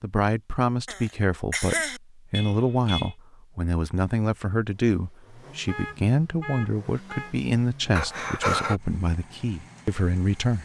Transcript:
The bride promised to be careful, but in a little while, when there was nothing left for her to do, she began to wonder what could be in the chest which was opened by the key. Give her in return.